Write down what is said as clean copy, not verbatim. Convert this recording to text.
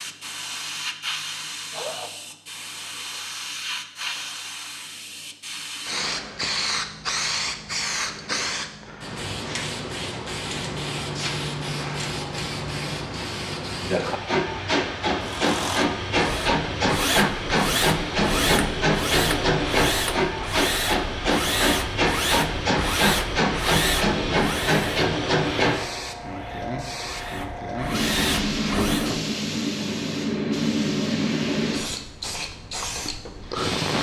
(no speech)